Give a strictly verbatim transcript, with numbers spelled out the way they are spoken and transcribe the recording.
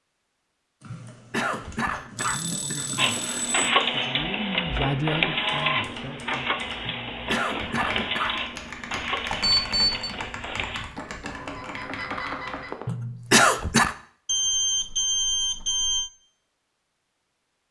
Jadi